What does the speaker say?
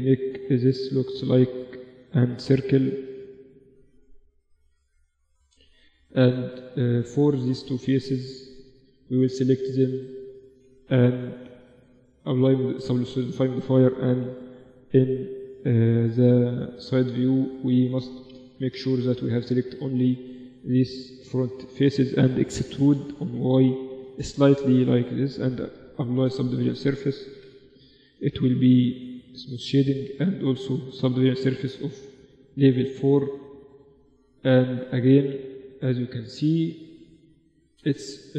make this looks like and circle, and for these two faces we will select them and apply solidify modifier, and in the side view we must make sure that we have select only these front faces and extrude on Y slightly like this and apply subdivision surface. It will be smooth shading and also subdivision surface of level 4, and again as you can see it's